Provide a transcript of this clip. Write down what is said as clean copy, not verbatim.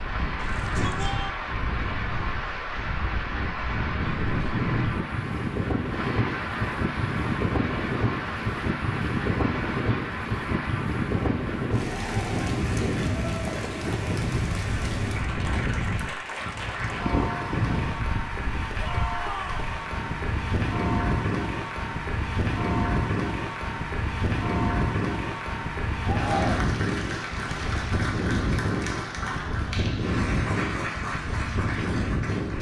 (no speech)